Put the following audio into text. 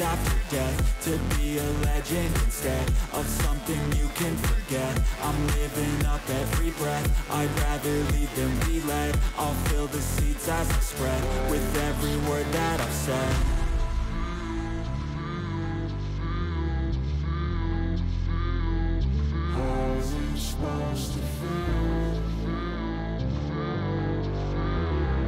after death, to be a legend instead of something you can forget. I'm living up every breath, I'd rather lead than be led. I'll fill the seats as I spread with every word that I've said. How's it supposed to feel?